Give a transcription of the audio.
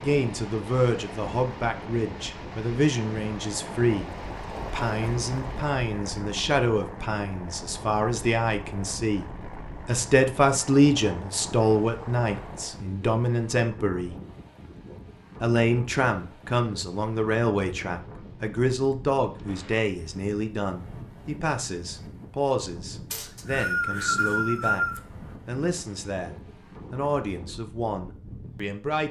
Gain to the verge of the Hogback Ridge, where the vision range is free. Pines and pines in the shadow of pines, as far as the eye can see. A steadfast legion of stalwart knights in dominant empery. A lame tramp comes along the railway track, a grizzled dog whose day is nearly done. He passes, pauses, then comes slowly back, and listens there, an audience of one. And bright